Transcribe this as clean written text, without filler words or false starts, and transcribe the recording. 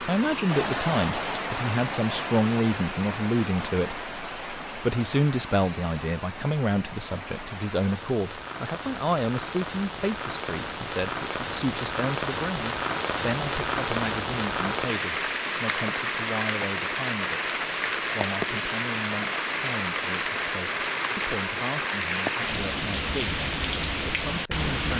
I imagined at the time that he had some strong reason for not alluding to it, but he soon dispelled the idea by coming round to the subject of his own accord. "I had my eye on a street in Baker Street," he said, "which would suit us down to the ground." Then I picked up a magazine from the table, and attempted to while away the time with it, while my companion munched silently at his toast. The point of asking him was not yet concrete, but something in his manner